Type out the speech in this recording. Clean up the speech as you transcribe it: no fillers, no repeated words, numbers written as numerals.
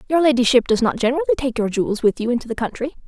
Your ladyship does not generally take your jewels with you into the country.